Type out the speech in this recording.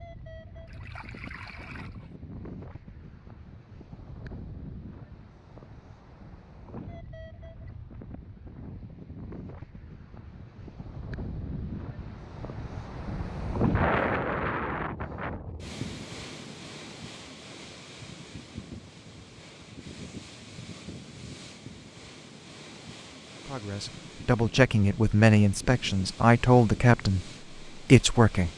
Progress. Double-checking it with many inspections, I told the captain, "It's working."